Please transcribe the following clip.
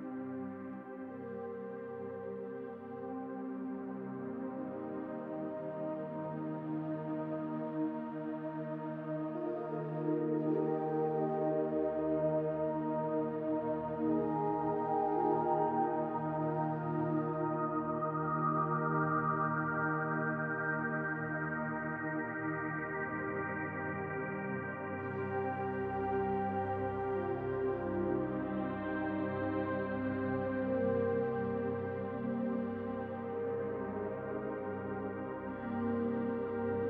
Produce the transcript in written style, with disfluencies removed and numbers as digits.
(no speech)